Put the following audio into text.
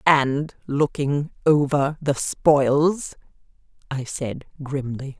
"And looking over the spoils," I said grimly.